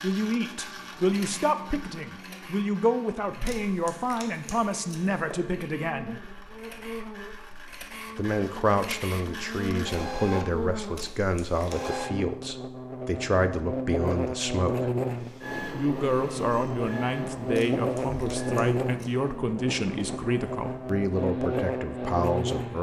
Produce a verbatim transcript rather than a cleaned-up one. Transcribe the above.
Will you eat? Will you stop picketing? Will you go without paying your fine and promise never to picket again? The men crouched among the trees and pointed their restless guns off at the fields. They tried to look beyond the smoke. You girls are on your ninth day of hunger strike and your condition is critical. Three little protective piles of